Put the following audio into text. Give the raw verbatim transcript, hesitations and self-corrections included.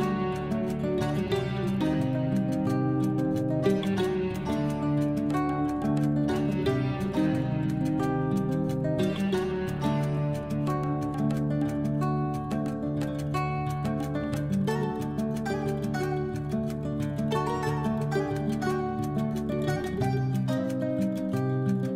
(no speech)